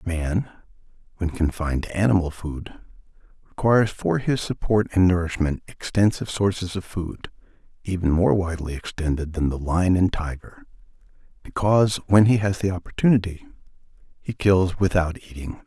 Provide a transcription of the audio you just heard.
Man, when confined to animal food, requires for his support and nourishment extensive sources of food, even more widely extended than the lion and tiger, because when he has the opportunity, he kills without eating.